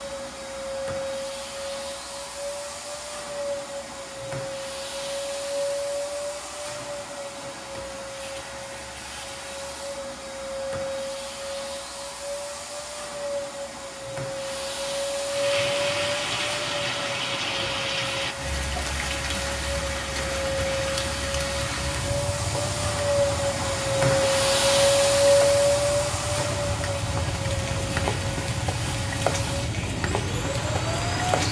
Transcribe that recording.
(no speech)